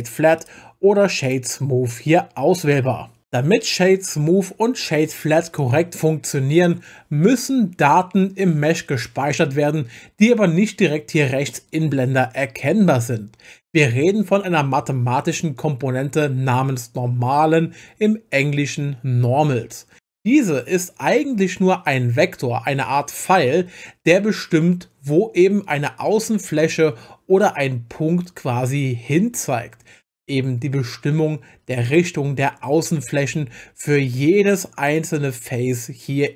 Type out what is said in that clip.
Flat oder Shade Smooth hier auswählbar. Damit Shade Smooth und Shade Flat korrekt funktionieren, müssen Daten im Mesh gespeichert werden, die aber nicht direkt hier rechts in Blender erkennbar sind. Wir reden von einer mathematischen Komponente namens Normalen, im Englischen Normals. Diese ist eigentlich nur ein Vektor, eine Art Pfeil, der bestimmt, wo eben eine Außenfläche oder ein Punkt quasi hinzeigt. Eben die Bestimmung der Richtung der Außenflächen für jedes einzelne Face hier